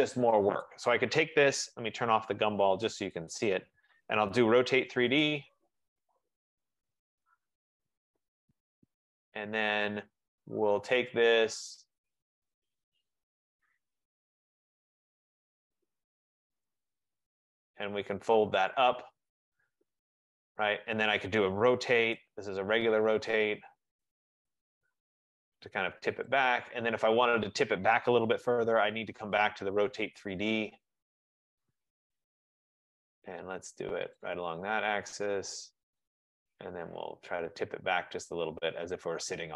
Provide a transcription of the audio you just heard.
just more work. So I could take this, let me turn off the gumball just so you can see it, and I'll do rotate 3D. And then we'll take this and we can fold that up, right? And then I could do a rotate. This is a regular rotate to kind of tip it back. And then if I wanted to tip it back a little bit further, I need to come back to the rotate 3D. And let's do it right along that axis. And then we'll try to tip it back just a little bit as if we're sitting